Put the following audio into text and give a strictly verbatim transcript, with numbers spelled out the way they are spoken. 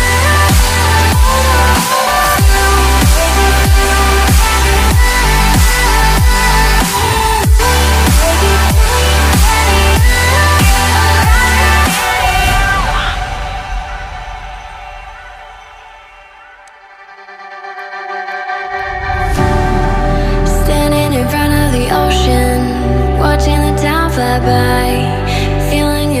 Standing in front of the ocean, watching the time fly by, feeling